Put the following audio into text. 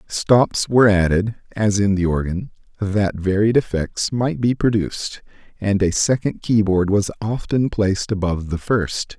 Stops were added, as in the organ, that varied effects might be produced, and a second keyboard was often placed above the first.